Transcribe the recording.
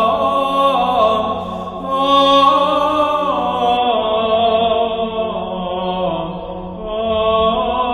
(no speech)